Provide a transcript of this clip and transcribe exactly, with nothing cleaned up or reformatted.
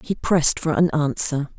He pressed for an answer.